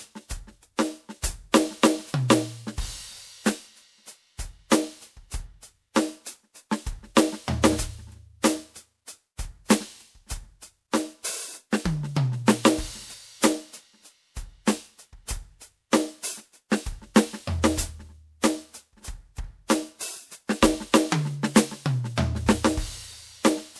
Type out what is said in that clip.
(no speech)